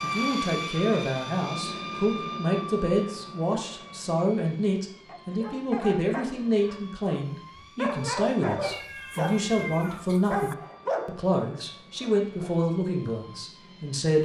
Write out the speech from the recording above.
You will take care of our house, cook, make the beds, wash, sew and knit, and if you will keep everything neat and clean, you can stay with us, and you shall want for nothing. The clothes she went before the looking glass, and said,